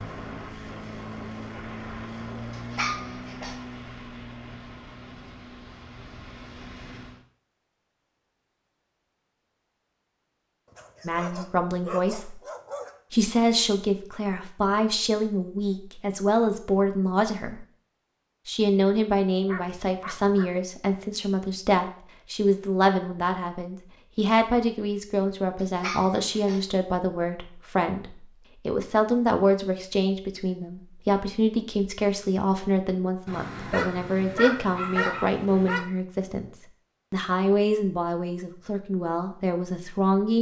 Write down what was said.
Madam's grumbling voice. She says she'll give Clara 5 shillings a week as well as board and lodge her. She had known him by name and by sight for some years, and since her mother's death, she was 11 when that happened, he had by degrees grown to represent all that she understood by the word friend. It was seldom that words were exchanged between them. The opportunity came scarcely oftener than once a month, but whenever it did come, it made a bright moment in her existence. In the highways and byways of Clerkenwell there was a thronging